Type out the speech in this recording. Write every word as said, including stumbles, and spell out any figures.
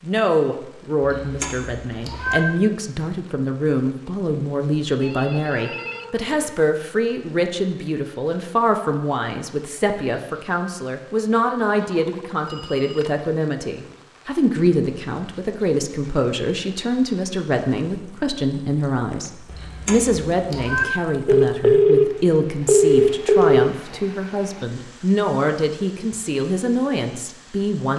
"No!" roared Mister Redmain, and Mewks darted from the room, followed more leisurely by Mary. But Hesper, free, rich, and beautiful, and far from wise, with Sepia for counselor, was not an idea to be contemplated with equanimity. Having greeted the Count with the greatest composure, she turned to Mister Redmain with question in her eyes. Missus Redmain carried the letter with ill-conceived triumph to her husband, nor did he conceal his annoyance, be one